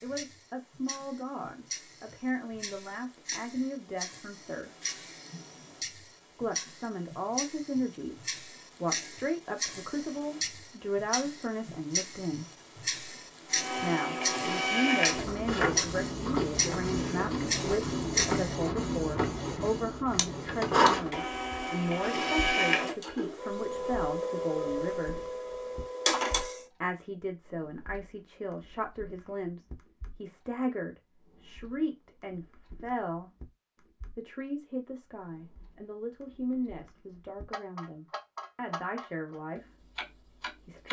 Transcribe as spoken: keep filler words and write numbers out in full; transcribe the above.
It was a small dog, apparently in the last agony of death from thirst. Gluck summoned all his energies, walked straight up to the crucible, drew it out of the furnace, and looked in. Now, each window commanded a direct view of the grand mountain, which, as I told before, overhung the Treasure Valley, and more especially of the peak from which fell the Golden River. As he did so, an icy chill shot through his limbs. He staggered, shrieked, and fell. The trees hid the sky, and the little human nest was dark around them. Had thy share of life. He